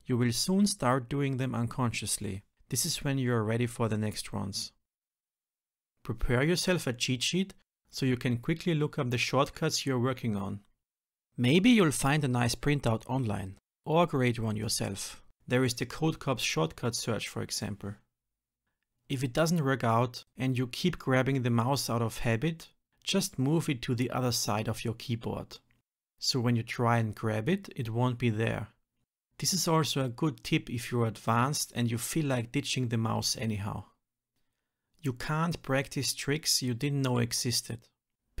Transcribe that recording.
You will soon start doing them unconsciously. This is when you are ready for the next ones. Prepare yourself a cheat sheet so you can quickly look up the shortcuts you're working on. Maybe you'll find a nice printout online, or create one yourself. There is the CodeCops shortcut search, for example. If it doesn't work out and you keep grabbing the mouse out of habit, just move it to the other side of your keyboard. So when you try and grab it, it won't be there. This is also a good tip if you're advanced and you feel like ditching the mouse anyhow. You can't practice tricks you didn't know existed.